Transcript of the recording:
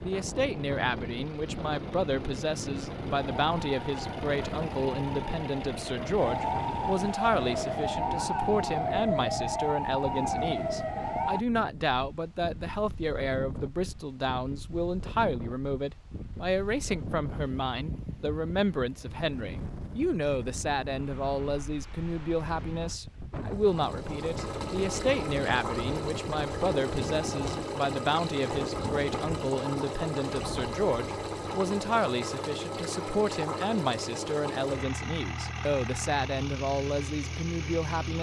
The estate near Aberdeen, which my brother possesses by the bounty of his great-uncle independent of Sir George, was entirely sufficient to support him and my sister in elegance and ease. I do not doubt but that the healthier air of the Bristol Downs will entirely remove it, by erasing from her mind the remembrance of Henry. You know the sad end of all Leslie's connubial happiness. I will not repeat it. The estate near Aberdeen, which my brother possesses by the bounty of his great-uncle independent of Sir George, was entirely sufficient to support him and my sister in elegance and ease. Oh, the sad end of all Leslie's connubial happiness.